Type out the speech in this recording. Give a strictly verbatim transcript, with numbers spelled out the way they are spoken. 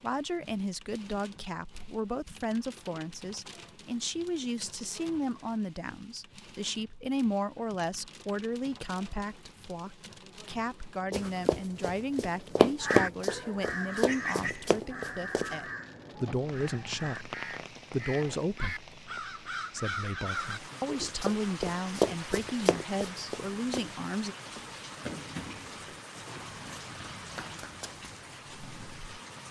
Roger and his good dog Cap were both friends of Florence's, and she was used to seeing them on the downs, the sheep in a more or less orderly, compact flock, Cap guarding them and driving back any stragglers who went nibbling off toward the cliff's edge. The door isn't shut. The door's open, said May Barton. Always tumbling down and breaking their heads or losing arms.